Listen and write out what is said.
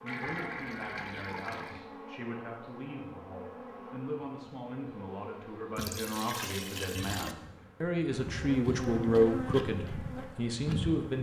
In order to be back in Mary's house, she would have to leave the home and live on the small income allotted to her by the generosity of the dead man. Mary is a tree which will grow crooked. He seems to have been